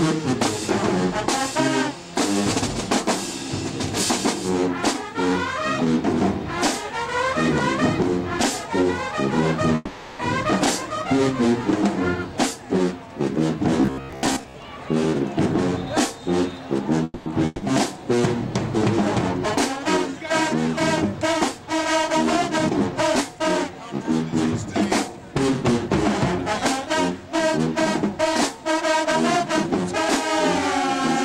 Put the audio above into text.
(no speech)